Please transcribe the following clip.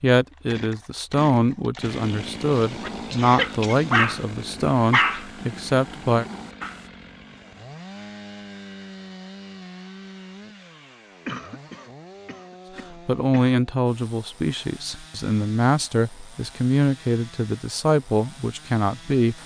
Yet it is the stone which is understood, not the likeness of the stone, except by but only intelligible species. In the master is communicated to the disciple, which cannot be,